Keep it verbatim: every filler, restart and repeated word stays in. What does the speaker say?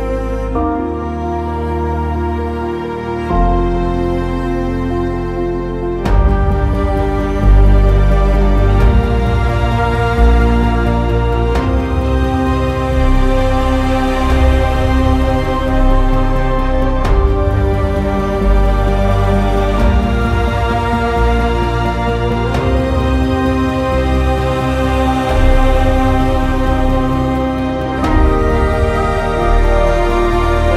(no speech)